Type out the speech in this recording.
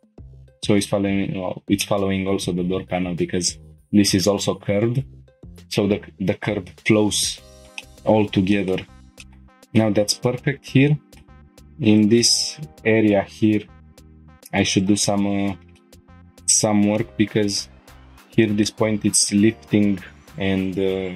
So it's following also the door panel, because this is also curved. So the curve flows all together. Now that's perfect here. In this area here, I should do some work, because here this point it's lifting and